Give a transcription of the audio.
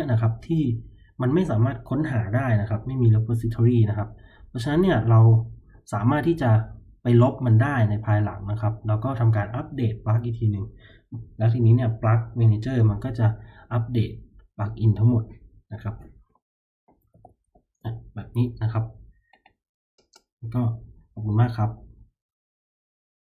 นะครับที่มันไม่สามารถค้นหาได้นะครับไม่มี repository นะครับเพราะฉะนั้นเนี่ยเราสามารถที่จะไปลบมันได้ในภายหลังนะครับแล้วก็ทำการอัปเดตปลั๊กอีกทีหนึ่งแล้วทีนี้เนี่ยปลั๊ก manager มันก็จะอัปเดตปลั๊กอินทั้งหมดนะครับแบบนี้นะครับก็ขอบคุณมากครับ